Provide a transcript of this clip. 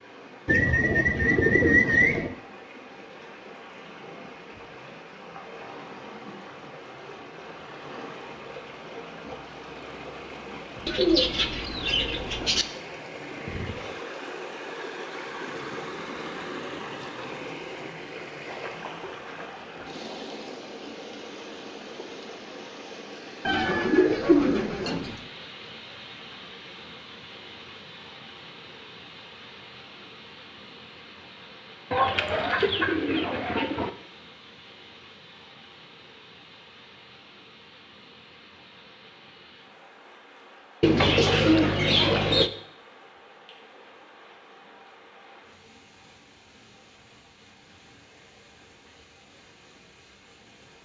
(no speech)